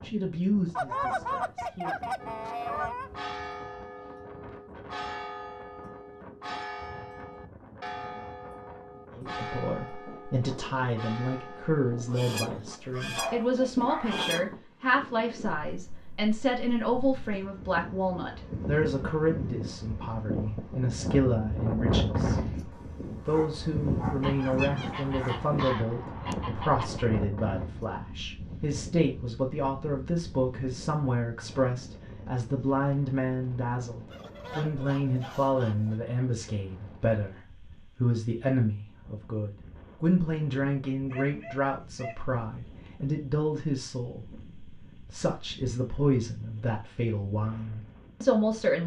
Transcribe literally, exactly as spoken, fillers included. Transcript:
She'd abused his disguise here. And to tie them like curs led by a string. It was a small picture, half life-size, and set in an oval frame of black walnut. There is a Charybdis in poverty, and a Scylla in riches. Those who remain erect under the thunderbolt are prostrated by the flash. His state was what the author of this book has somewhere expressed as the blind man dazzled. Gwynplaine had fallen into the ambuscade of Better, who is the enemy of good. Gwynplaine drank in great draughts of pride, and it dulled his soul. Such is the poison of that fatal wine. It's almost certainly